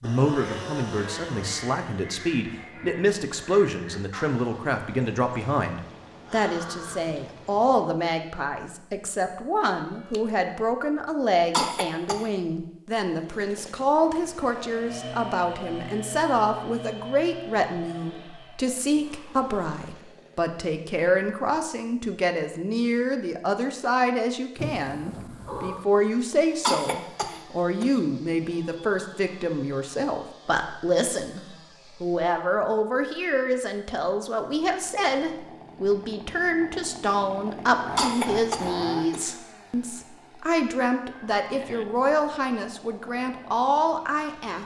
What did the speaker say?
The motor of the Hummingbird suddenly slackened its speed, and it missed explosions, and the trim little craft began to drop behind. That is to say, all the magpies, except one who had broken a leg and a wing. Then the prince called his courtiers about him and set off with a great retinue to seek a bride. But take care in crossing to get as near the other side as you can before you say so, or you may be the first victim yourself. But listen, whoever overhears and tells what we have said will be turned to stone up to his knees. I dreamt that if your royal highness would grant all I